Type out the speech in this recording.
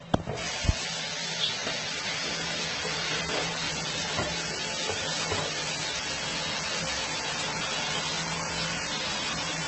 (no speech)